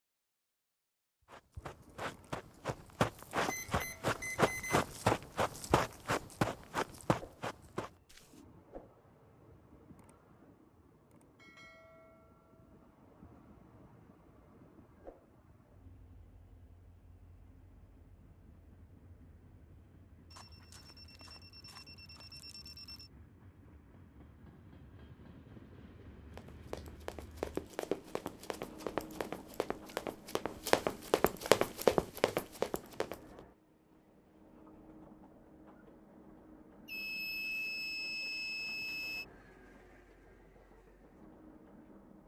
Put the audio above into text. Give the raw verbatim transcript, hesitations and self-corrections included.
(no speech)